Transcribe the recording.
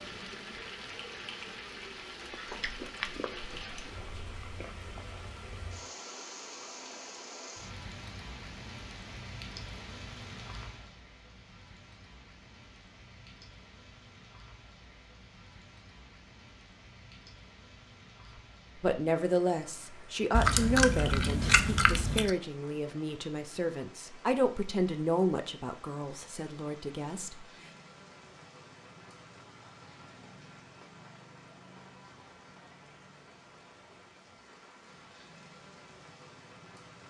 But nevertheless, she ought to know better than to speak disparagingly of me to my servants. I don't pretend to know much about girls, said Lord de Guest.